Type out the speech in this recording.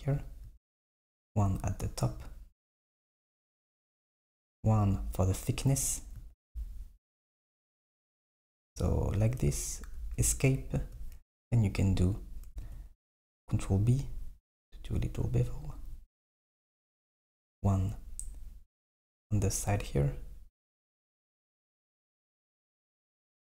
here, one at the top, one for the thickness. So like this, escape, and you can do Control B to do a little bevel. One on the side here,